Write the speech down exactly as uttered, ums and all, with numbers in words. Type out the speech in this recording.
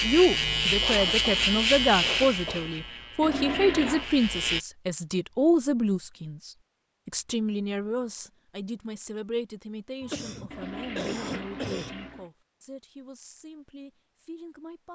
You, declared the captain of the guard positively, for he hated the princesses, as did all the Blueskins. Extremely nervous, I did my celebrated imitation of a man usually getting cough, that he was simply feeling my